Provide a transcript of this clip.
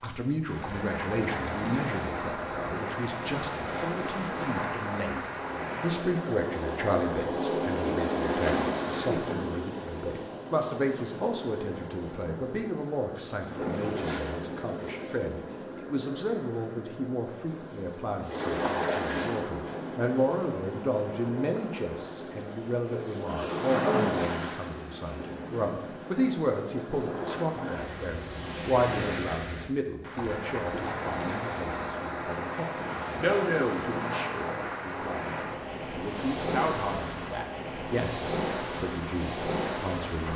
After mutual congratulations, we leisurely left the car, which was just 30 feet in length. This brief directory of Charlie Bates and his amazing antagonist was self-generated and witty. Master Bates was also attentive to the play, but being of a more excitable nature than his accomplished friend, it was observable that he more frequently applied himself to the King's daughter, and moreover indulged in many jests and irrelevant remarks, all highly unbecoming in Sergeant Grubb. With these words, he pulled up the stopcock and, widening it around his middle, drew a chair to the fire mantelpiece with other company. No, to be sure, replied Mr. You're too stout-hearted for that. Yes, said Eugene, answering